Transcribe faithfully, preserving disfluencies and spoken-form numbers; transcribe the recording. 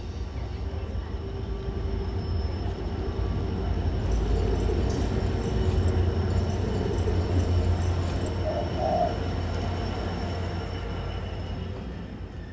(no speech)